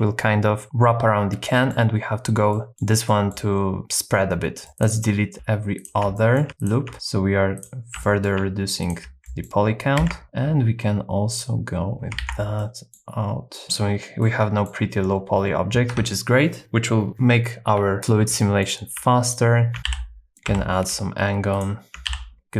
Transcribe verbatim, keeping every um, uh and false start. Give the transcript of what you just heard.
will kind of wrap around the can, and we have to go this one to spread a bit. Let's delete every other loop. So we are further reducing the poly count, and we can also go with that out. So we, we have now pretty low poly object, which is great, which will make our fluid simulation faster. We can add some angle.